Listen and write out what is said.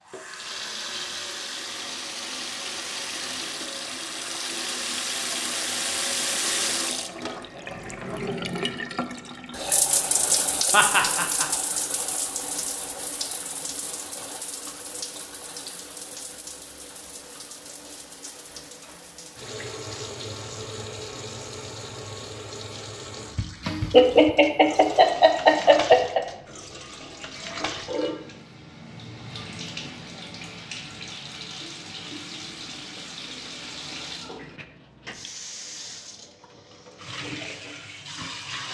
(no speech)